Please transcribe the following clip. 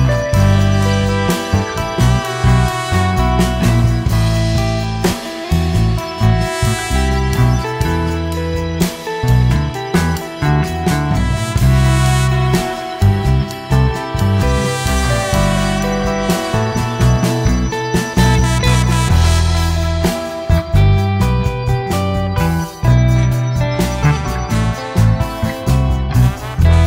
(no speech)